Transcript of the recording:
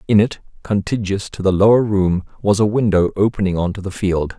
In it, contiguous to the lower room, was a window opening onto the field.